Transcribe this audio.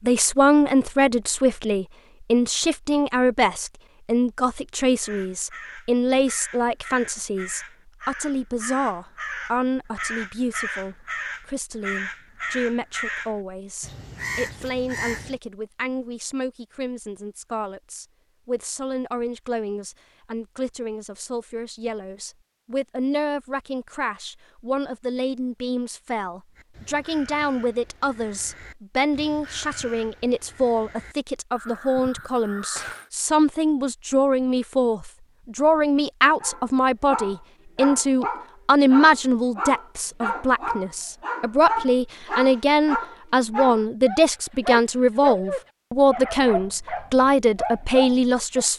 They swung and threaded swiftly, in shifting arabesque, in Gothic traceries, in lace-like fantasies, utterly bizarre, unutterly beautiful, crystalline, geometric always. It flamed and flickered with angry, smoky crimsons and scarlets, with sullen orange glowings and glitterings of sulphurous yellows. With a nerve-wracking crash, one of the laden beams fell, dragging down with it others, bending, shattering in its fall a thicket of the horned columns. Something was drawing me forth, drawing me out of my body, into unimaginable depths of blackness. Abruptly, and again as one, the discs began to revolve. Toward the cones glided a palely lustrous